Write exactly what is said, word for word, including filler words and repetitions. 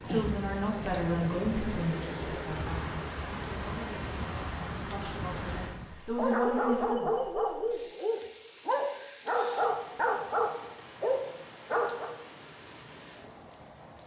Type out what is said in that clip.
Children are not better than going to things just because that's what people want. Especially not in this. It was a one-way street.